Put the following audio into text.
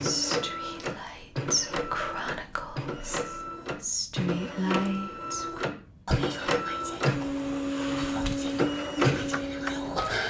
Streetlight Chronicles. Streetlight.